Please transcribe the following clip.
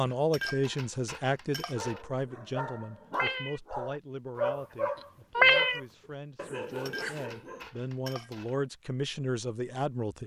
on all occasions has acted as a private gentleman with most polite liberality, applied to his friend Sir George Hay, then one of the Lords Commissioners of the Admiralty.